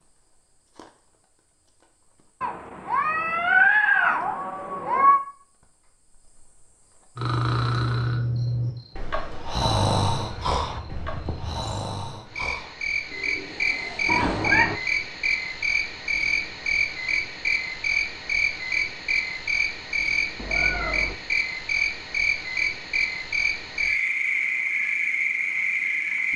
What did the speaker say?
(no speech)